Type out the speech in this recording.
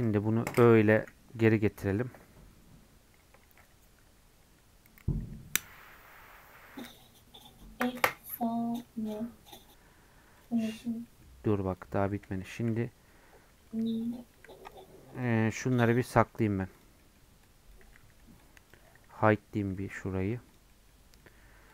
Şimdi bunu öyle geri getirelim. Dur bak daha bitmedi. Şimdi şunları bir saklayayım ben. Hide diyeyim bir şurayı.